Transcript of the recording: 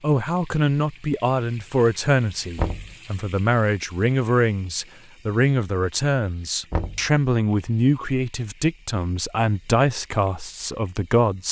Oh, how can a knot be ardent for eternity, and for the marriage ring of rings, the ring of the returns, trembling with new creative dictums and dice casts of the gods?